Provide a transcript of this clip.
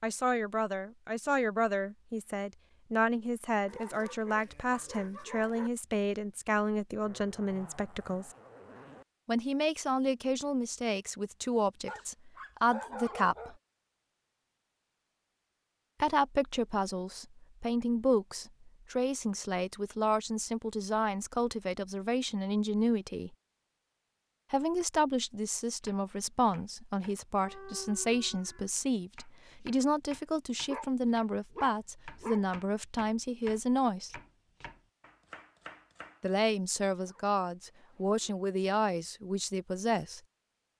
I saw your brother, he said, nodding his head as Archer lagged past him, trailing his spade and scowling at the old gentleman in spectacles. When he makes only occasional mistakes with 2 objects, add the cap. Add up picture puzzles, painting books, tracing slates with large and simple designs cultivate observation and ingenuity. Having established this system of response, on his part, to sensations perceived, it is not difficult to shift from the number of pats to the number of times he hears a noise. The lame serve as guards, watching with the eyes which they possess.